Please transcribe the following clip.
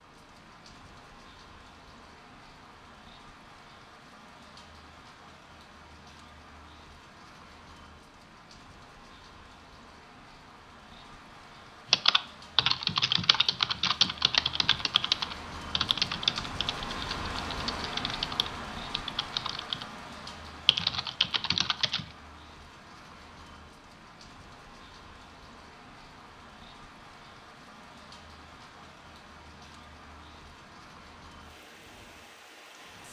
(no speech)